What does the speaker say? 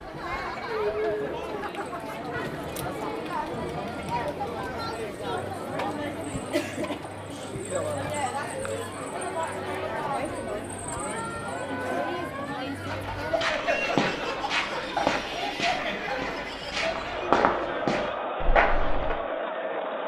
(no speech)